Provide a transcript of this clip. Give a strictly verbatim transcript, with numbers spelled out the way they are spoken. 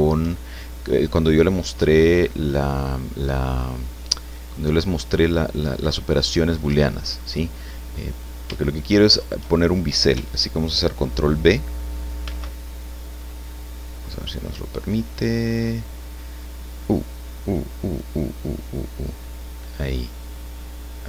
con, eh, cuando yo le mostré la, la cuando yo les mostré la, la, las operaciones booleanas, ¿sí? Eh, porque lo que quiero es poner un bisel, así que vamos a hacer control B. Vamos a ver si nos lo permite. Uh, uh, uh, uh, uh, uh, uh. Ahí.